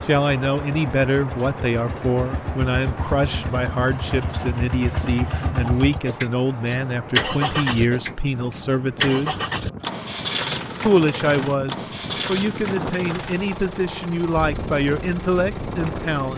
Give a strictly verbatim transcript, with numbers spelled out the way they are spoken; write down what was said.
Shall I know any better what they are for, when I am crushed by hardships and idiocy, and weak as an old man after twenty years' penal servitude? Foolish I was, for you can attain any position you like by your intellect and talent.